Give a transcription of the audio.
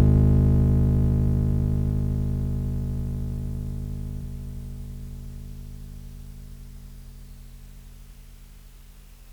(no speech)